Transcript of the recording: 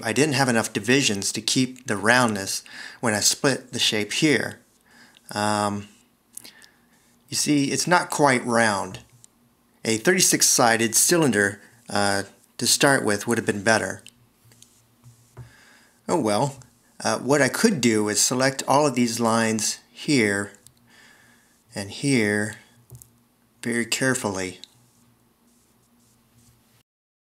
I didn't have enough divisions to keep the roundness when I split the shape here. You see, it's not quite round. A 36-sided cylinder to start with would have been better. Oh well. What I could do is select all of these lines here and here very carefully.